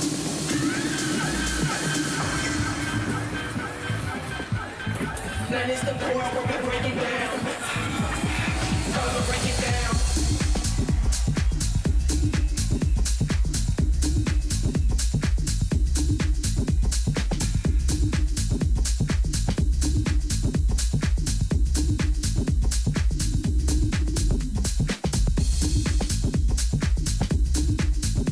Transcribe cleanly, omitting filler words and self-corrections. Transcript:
Now it's the core, we're gonna break it down. Gonna break it down.